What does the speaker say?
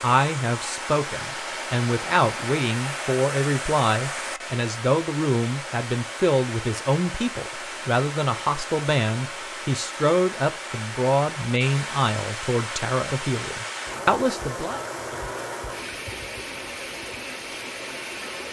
I have spoken, and without waiting for a reply, and as though the room had been filled with his own people, rather than a hostile band, he strode up the broad main aisle toward Tara Ophelia. Doubtless the black